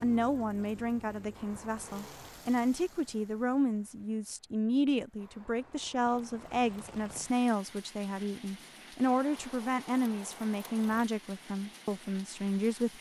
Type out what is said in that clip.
No one may drink out of the king's vessel. In antiquity, the Romans used immediately to break the shells of eggs and of snails which they had eaten, in order to prevent enemies from making magic with them. From the strangers with